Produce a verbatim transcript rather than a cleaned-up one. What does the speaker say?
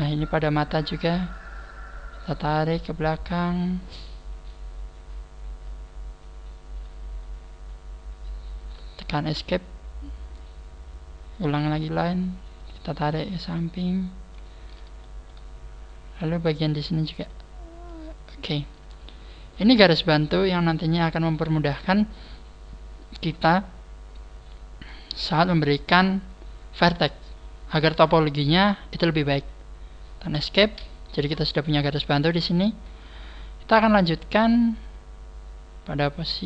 Nah, ini pada mata juga kita tarik ke belakang. Tekan escape. Ulang lagi line, kita tarik ke samping. Lalu bagian di sini juga. Oke. Okay. Ini garis bantu yang nantinya akan mempermudahkan kita saat memberikan vertex agar topologinya itu lebih baik. Dan escape. Jadi kita sudah punya garis bantu di sini. Kita akan lanjutkan pada posisi